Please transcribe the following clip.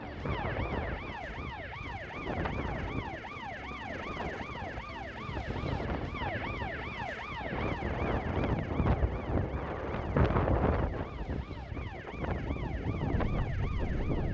(no speech)